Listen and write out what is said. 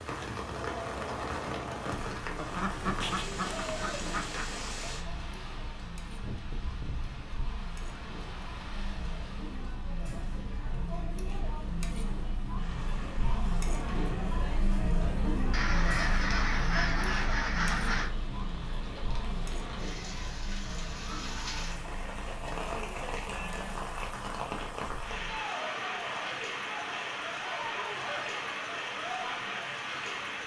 (no speech)